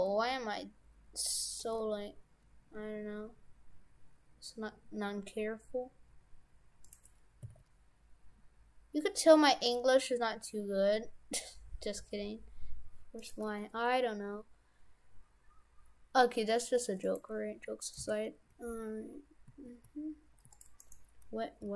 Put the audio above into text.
Why am I so like, I don't know, it's not non-careful. You could tell my English is not too good. Just kidding. Where's why? I don't know. Okay, that's just a joke, right? Jokes aside. What?